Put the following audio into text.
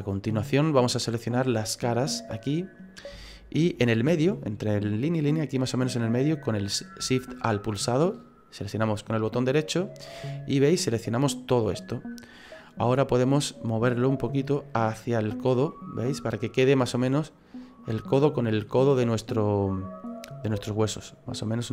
A continuación vamos a seleccionar las caras aquí y en el medio, entre línea y línea, aquí más o menos en el medio, con el Shift al pulsado, seleccionamos con el botón derecho y veis, seleccionamos todo esto. Ahora podemos moverlo un poquito hacia el codo, ¿veis? Para que quede más o menos el codo con el codo de nuestros huesos, más o menos